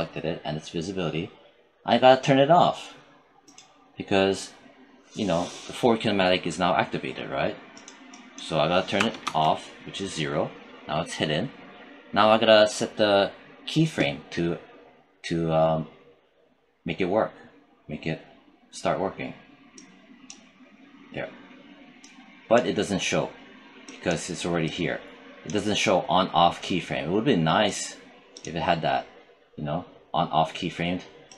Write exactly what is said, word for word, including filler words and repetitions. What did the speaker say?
selected it and its visibility, I gotta turn it off because, you know, the forward kinematic is now activated, right? So I gotta turn it off, which is zero. Now it's hidden. Now I gotta set the keyframe to to um, make it work, make it start working. There. But it doesn't show because it's already here. It doesn't show on-off keyframe. It would be nice if it had that, you know, on-off keyframed.